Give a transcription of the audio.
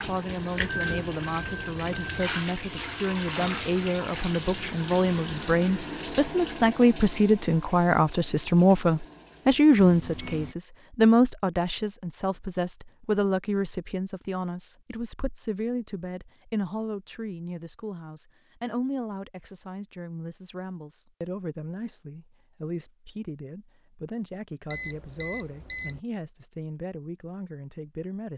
pausing a moment to enable the master to write a certain method of curing the dumb ager upon the book and volume of his brain, Mr. McSnagley proceeded to inquire after Sister Morpher. As usual in such cases, the most audacious and self-possessed were the lucky recipients of the honours. It was put severely to bed in a hollow tree near the schoolhouse, and only allowed exercise during Melissa's rambles. Get over them nicely, at least Petey did, but then Jackie caught the episode and he has to stay in bed a week longer and take bitter medicine.